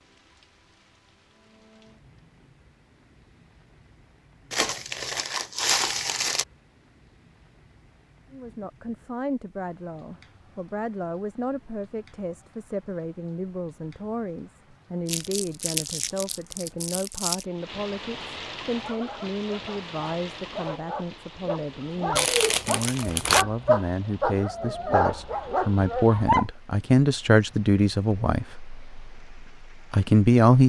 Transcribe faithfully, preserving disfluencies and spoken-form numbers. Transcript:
Was not confined to Bradlaugh, for Bradlaugh was not a perfect test for separating Liberals and Tories, and indeed Janet herself had taken no part in the politics, content merely to advise the combatants upon their demeanour. Warren Nath, I love the man who pays this price from my poor hand. I can discharge the duties of a wife. I can be all he